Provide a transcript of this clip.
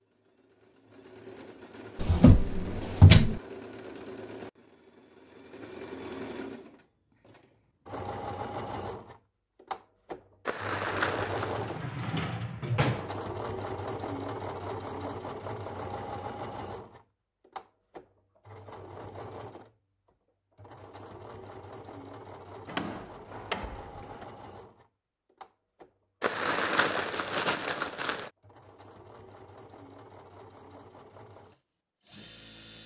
(no speech)